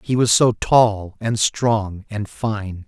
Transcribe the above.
He was so tall and strong and fine.